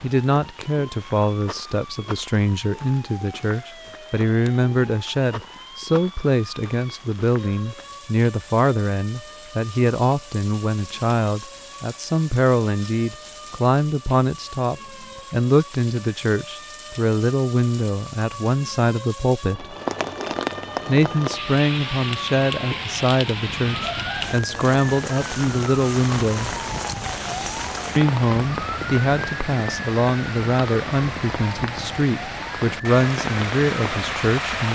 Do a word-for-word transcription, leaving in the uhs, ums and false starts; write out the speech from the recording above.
He did not care to follow the steps of the stranger into the church, but he remembered a shed so placed against the building, near the farther end, that he had often, when a child, at some peril indeed, climbed upon its top, and looked into the church through a little window at one side of the pulpit. Nathan sprang upon the shed at the side of the church, and scrambled up through the little window. Reaching home, he had to pass along the rather unfrequented street which runs in the rear of his church